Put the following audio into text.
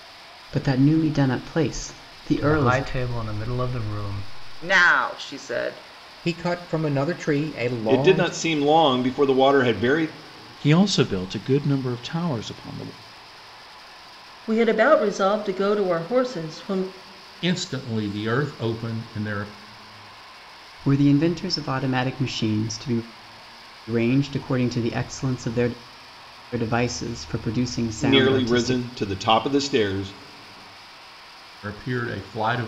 But that newly done up place, the Earl's... high table in the middle of the room. Now, she said. He cut from another tree a long... It did not seem long before the water had buried... He also built a good number of towers upon the wall. We had about resolved to go to our horses when... Instantly the earth opened and there... Were the inventors of automatic machines to be arranged according to the excellence of their devices for producing sound... Nearly risen to the top of the stairs... There appeared a flight of